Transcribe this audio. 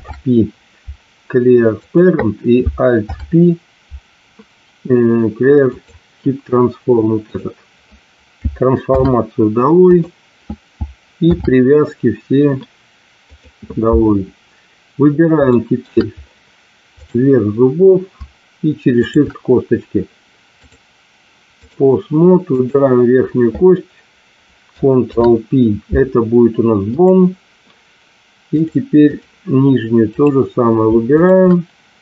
P clear parent и Alt P clear tip transform. Вот этот. Трансформацию долой и привязки все долой. Выбираем теперь вес зубов и через Shift косточки. Pause Mode, выбираем верхнюю кость, Ctrl-P, это будет у нас Bone. И теперь нижнюю то же самое выбираем,